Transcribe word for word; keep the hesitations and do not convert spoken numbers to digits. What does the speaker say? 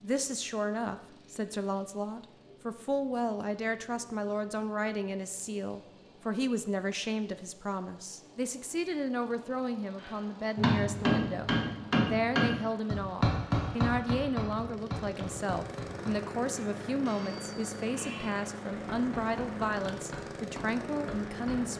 "This is sure enough," said Sir Launcelot, "for full well I dare trust my lord's own writing and his seal, for he was never shamed of his promise." They succeeded in overthrowing him upon the bed nearest the window. There they held him in awe. Thénardier no longer looked like himself. In the course of a few moments, his face had passed from unbridled violence to tranquil and cunning